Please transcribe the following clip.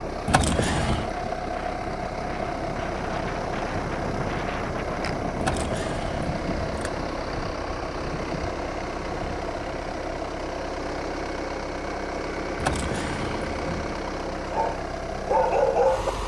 (no speech)